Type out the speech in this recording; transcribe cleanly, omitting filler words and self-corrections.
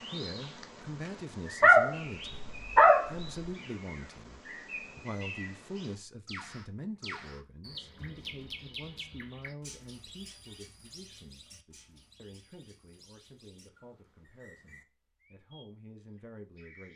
Here, combativeness is a nullity, absolutely wanting, while the fullness of the sentimental organs indicates at once the mild and peaceful disposition of the chief, either intrinsically or simply in default of comparison. At home, he is invariably a great